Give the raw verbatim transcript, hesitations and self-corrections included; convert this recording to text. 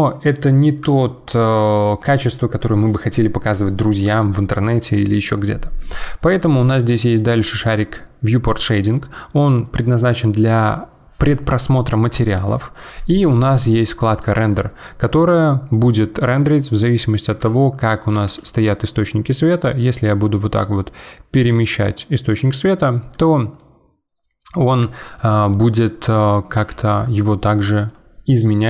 это не тот э, качество, которое мы бы хотели показывать друзьям в интернете или еще где-то. Поэтому у нас здесь есть дальше шарик Viewport Shading. Он предназначен для предпросмотра материалов. И у нас есть вкладка Render, которая будет рендерить в зависимости от того, как у нас стоят источники света. Если я буду вот так вот перемещать источник света, то он э, будет э, как-то его также изменять.